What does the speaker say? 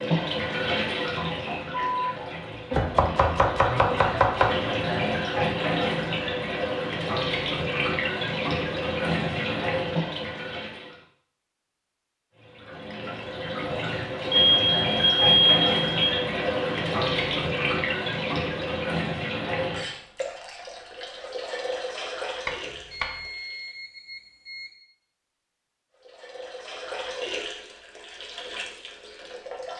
(no speech)